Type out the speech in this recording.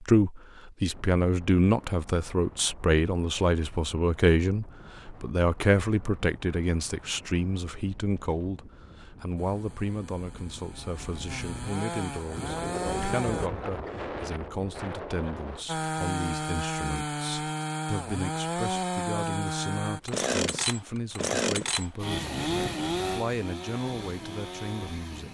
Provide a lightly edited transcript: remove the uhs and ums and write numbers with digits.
True, these pianos do not have their throats sprayed on the slightest possible occasion, but they are carefully protected against extremes of heat and cold, and while the prima donna consults her physician in at intervals, the piano doctor is in constant attendance on these instruments. Have been expressed regarding the sonatas and symphonies of the great composers apply in a general way to their chamber music.